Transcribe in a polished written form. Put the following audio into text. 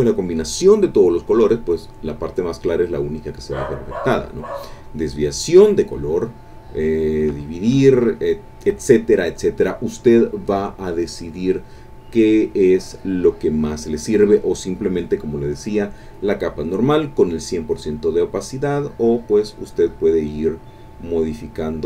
una combinación de todos los colores, pues la parte más clara es la única que se va a ver afectada, ¿no? Desviación de color, dividir, etcétera, etcétera. Usted va a decidir qué es lo que más le sirve, o simplemente, como le decía, la capa normal con el 100% de opacidad, o pues usted puede ir modificando